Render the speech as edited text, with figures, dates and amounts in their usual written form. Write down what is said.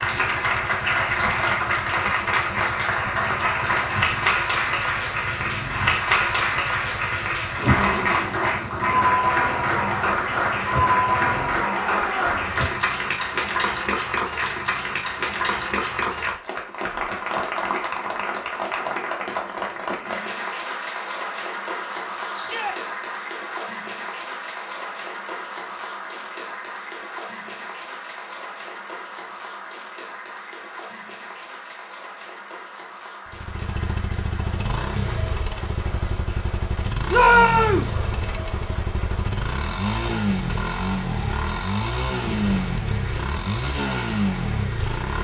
(no speech)